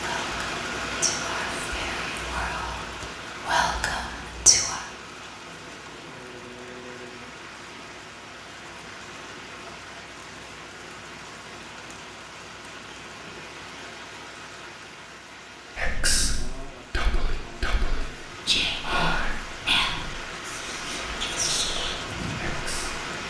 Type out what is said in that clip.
(no speech)